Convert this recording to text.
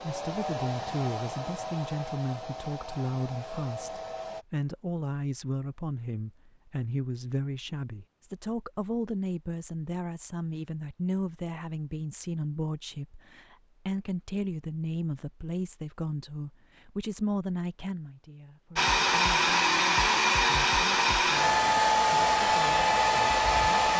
Mr. Witherdale, too, was a bustling gentleman who talked loud and fast, and all eyes were upon him, and he was very shabby. It's the talk of all the neighbours, and there are some even that know of their having been seen on board ship, and can tell you the name of the place they've gone to, which is more than I can, my dear. For